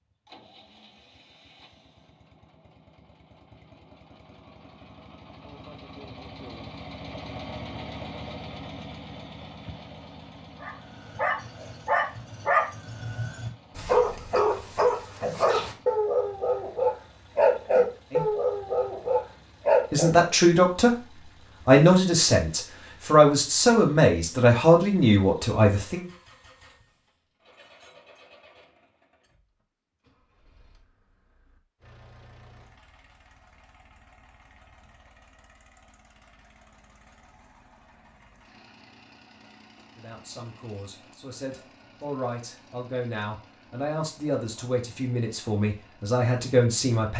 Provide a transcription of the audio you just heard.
Isn't that true, Doctor? I nodded assent, for I was so amazed that I hardly knew what to either think. Without some cause, so I said, "All right, I'll go now," and I asked the others to wait a few minutes for me, as I had to go and see my parents.